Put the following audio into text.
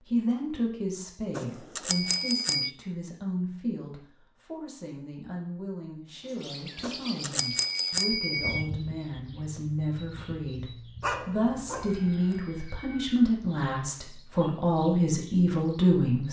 He then took his spade and hastened to his own field, forcing the unwilling Shiro to follow him. Wicked old man was never freed. Thus did he meet with punishment at last for all his evil doings.